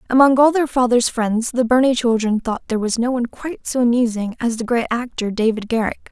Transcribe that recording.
Among all their father's friends, the Burney children thought there was no one quite so amusing as the great actor David Garrick.